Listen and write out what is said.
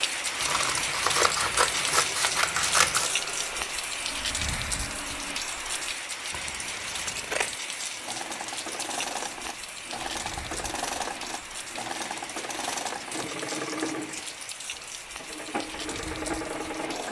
(no speech)